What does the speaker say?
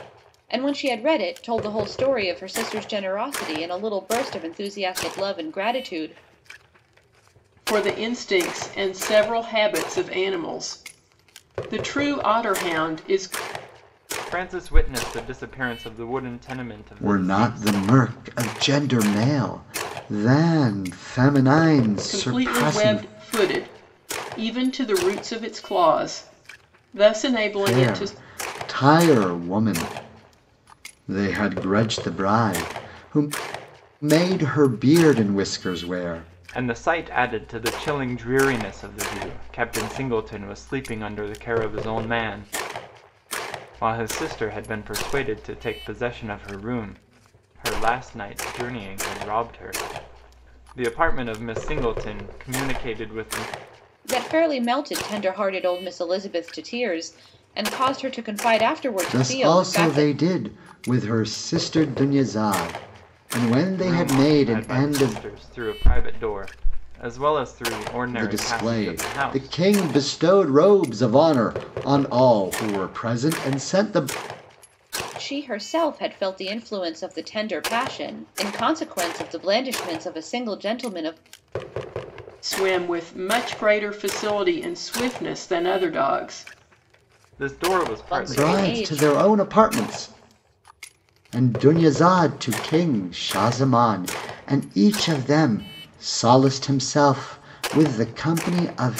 and when she had read it, told the whole story of her sister's generosity in a little burst of enthusiastic love and gratitude. For the instincts and several habits of animals. The true otterhound is... Francis witnessed the disappearance of the wooden tenement of... Were not the murk of gender male, than feminine completely web-footed, even to the roots of its claws, thus enabling it to... Tire woman. They had grudged the bride, whom made her beard and whiskers wear. And the sight added to the chilling dreariness of the view. Captain Singleton was sleeping under the care of his own man, while his sister had been persuaded to take possession of her room. Her last night's journeying had robbed her. The apartment of Miss Singleton communicated with him. That fairly melted tender-hearted old Miss Elizabeth to tears, and caused her to confide afterward to Theo. Thus also they did with her sister Dunyazad. And when they had made an end of through a private door, as well as through the ordinary display, of the house, the king bestowed robes of honor on all who were present, and sent them. She herself had felt the influence of the tender passion, in consequence of the blandishments of a single gentleman of... Swim with much greater facility and swiftness than other dogs. This door was partly... Brides to their own apartments, and Dunyazad to King Shah-Zaman, and each of them solaced himself with the company of